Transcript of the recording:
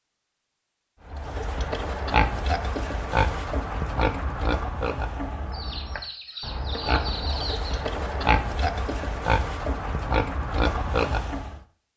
(no speech)